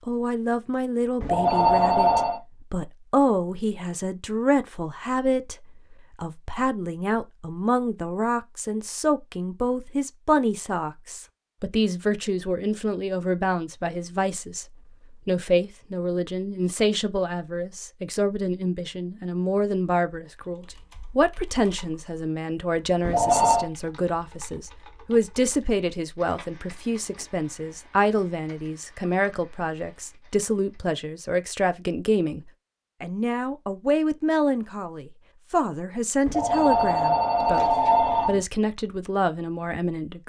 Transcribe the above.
Oh, I love my little baby rabbit, but oh, he has a dreadful habit of paddling out among the rocks and soaking both his bunny socks. But these virtues were infinitely overbalanced by his vices. No faith, no religion, insatiable avarice, exorbitant ambition, and a more than barbarous cruelty. What pretensions has a man to our generous assistance or good offices, who has dissipated his wealth in profuse expenses, idle vanities, chimerical projects, dissolute pleasures, or extravagant gaming? And now, away with melancholy! Father has sent a telegram. Both, but is connected with love in a more eminent degree.